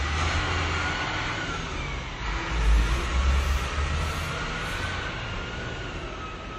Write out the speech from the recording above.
(no speech)